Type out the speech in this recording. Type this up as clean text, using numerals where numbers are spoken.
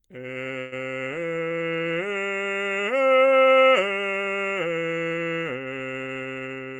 (no speech)